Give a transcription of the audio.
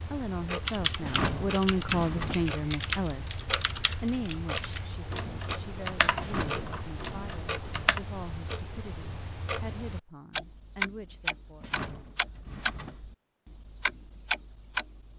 Eleanor herself now would only call the stranger Miss Ellis, a name which, she felt, she very well knew that Miss Byles, with all her stupidity, had hit upon, and which, therefore,